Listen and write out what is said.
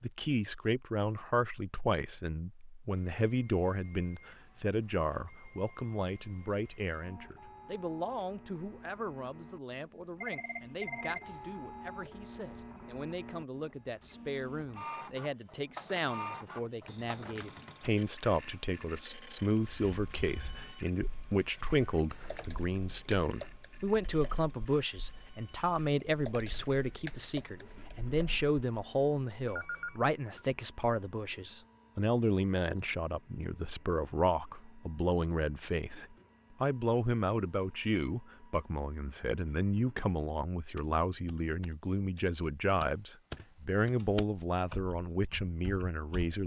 The key scraped round harshly twice, and when the heavy door had been set ajar, welcome light and bright air entered. They belong to whoever rubs the lamp or the ring, and they've got to do whatever he says. And when they come to look at that spare room, they had to take soundings before they could navigate it. Haynes stopped to take out a smooth silver case, in which twinkled a green stone. We went to a clump of bushes, and Tom made everybody swear to keep the secret, and then showed them a hole in the hill, right in the thickest part of the bushes. An elderly man shot up near the spur of rock, a glowing red face. "I blow him out about you," Buck Mulligan said, "and then you come along with your lousy leer and your gloomy Jesuit jibes, bearing a bowl of lather on which a mirror and a razor